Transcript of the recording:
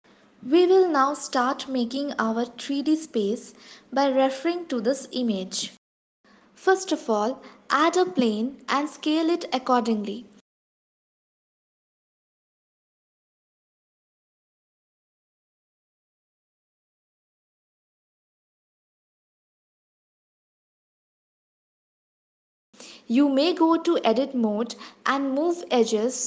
We will now start making our 3D space by referring to this image. First of all, add a plane and scale it accordingly. You may go to edit mode and move edges